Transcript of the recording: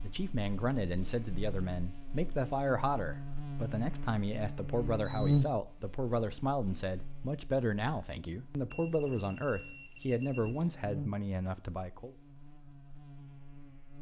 The chief man grunted and said to the other men, "Make the fire hotter." But the next time he asked the poor brother how he felt, the poor brother smiled and said, "Much better now, thank you." When the poor brother was on earth, he had never once had money enough to buy coal.